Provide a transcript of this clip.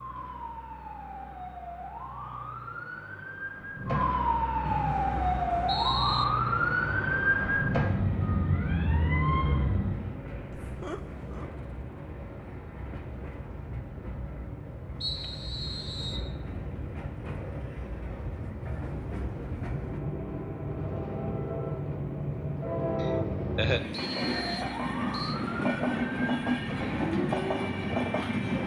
(no speech)